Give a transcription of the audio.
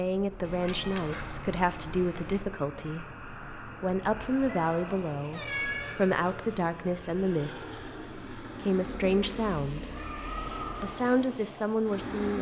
Staying at the ranch nights could have to do with the difficulty, when up from the valley below, from out the darkness and the mists, came a strange sound, a sound as if someone were singing